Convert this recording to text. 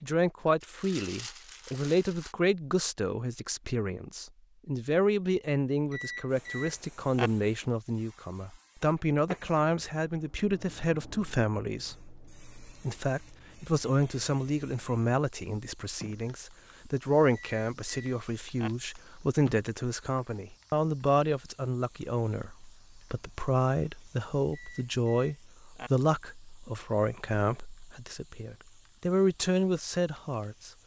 He drank quite freely and related with great gusto his experience, invariably ending with his characteristic condemnation of the newcomer. Dumpy in other climes had been the putative head of 2 families. In fact, it was owing to some legal informality in these proceedings that Roaring Camp, a city of refuge, was indebted to his company. Found the body of its unlucky owner. But the pride, the hope, the joy, the luck of Roaring Camp had disappeared. They were returning with sad hearts,